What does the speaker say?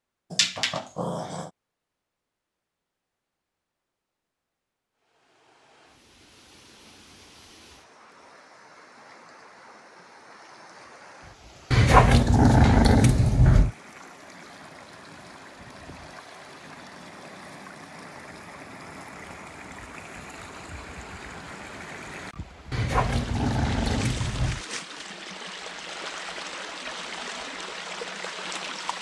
(no speech)